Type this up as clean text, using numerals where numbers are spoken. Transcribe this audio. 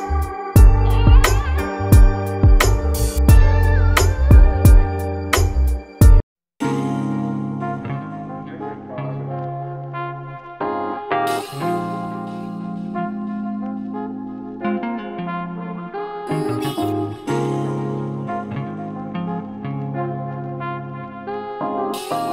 (no speech)